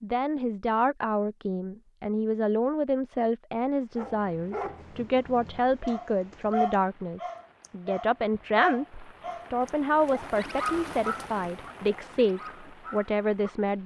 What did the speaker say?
Then his dark hour came, and he was alone with himself and his desires to get what help he could from the darkness. "Get up and tramp." Torpenhow was perfectly satisfied. Dick saved, whatever this mad